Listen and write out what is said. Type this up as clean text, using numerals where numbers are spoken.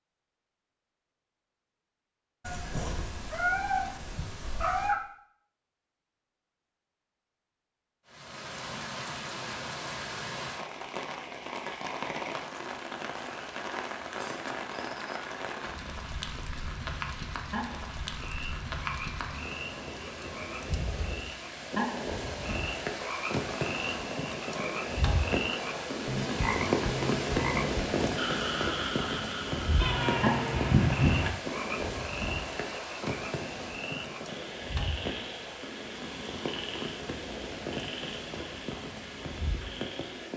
(no speech)